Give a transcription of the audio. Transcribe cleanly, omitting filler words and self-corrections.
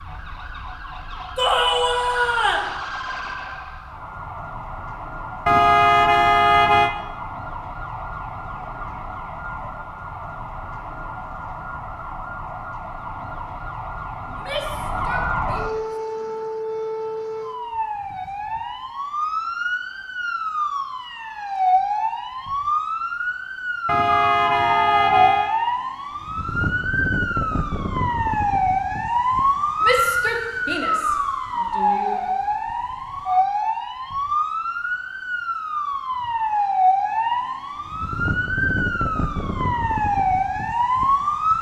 (no speech)